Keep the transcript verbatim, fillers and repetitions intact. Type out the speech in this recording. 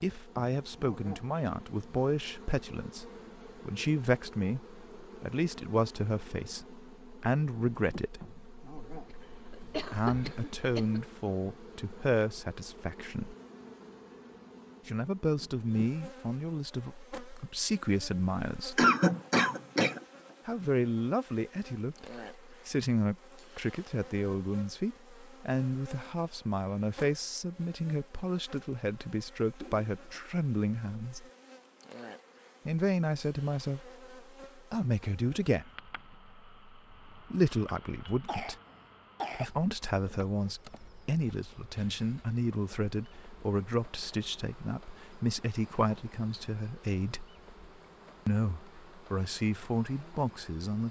If I have spoken to my aunt with boyish petulance when she vexed me, at least it was to her face, and regret it, and atoned for to her satisfaction. You'll never boast of me on your list of obsequious admirers. How very lovely Etty looked, sitting on a cricket at the old woman's feet, and with a half-smile on her face, submitting her polished little head to be stroked by her trembling hands. In vain I said to myself, I'll make her do it again. Little ugly, wouldn't it? If Aunt Tabitha wants any little attention, a needle threaded, or a dropped stitch taken up, Miss Etty quietly comes to her aid. No, for I see forty boxes on the